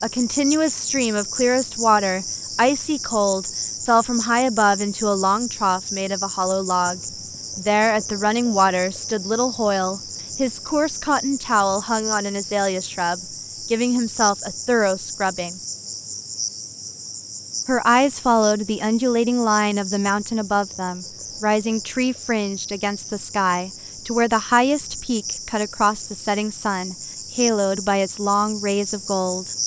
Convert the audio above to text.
A continuous stream of clearest water, icy cold, fell from high above into a long trough made of a hollow log. There, at the running water, stood little Hoyle. His coarse cotton towel hung on an azalea shrub, giving himself a thorough scrubbing. Her eyes followed the undulating line of the mountain above them, rising tree-fringed against the sky, to where the highest peak cut across the setting sun, haloed by its long rays of gold.